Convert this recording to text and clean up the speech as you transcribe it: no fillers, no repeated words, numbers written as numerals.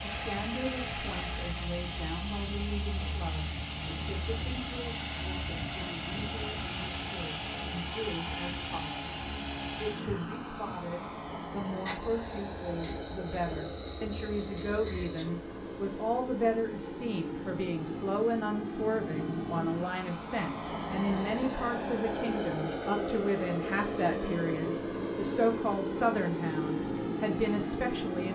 The standard of process laid down by the leading club is sufficiently explicit to be easily understood and is as follows. It should be spotted, the more profusely, the better. Centuries ago even, was all the better esteemed for being slow and unswerving on a line of scent, and in many parts of the kingdom, up to within half that period, the so-called southern hound had been especially